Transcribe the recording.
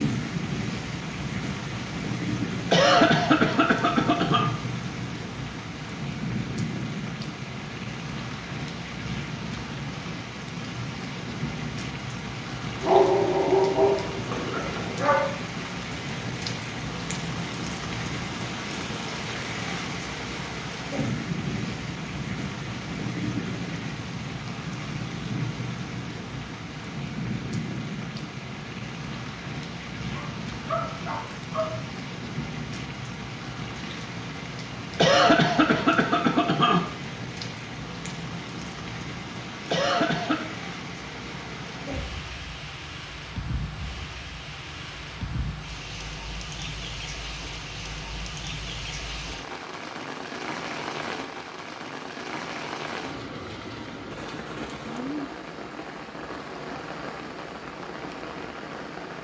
(no speech)